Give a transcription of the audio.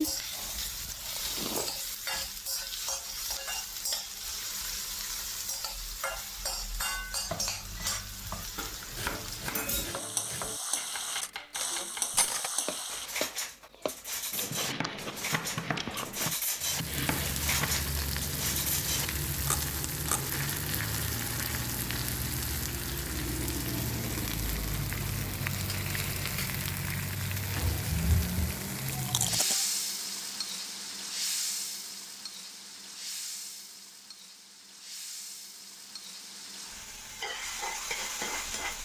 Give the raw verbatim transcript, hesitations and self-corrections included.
(no speech)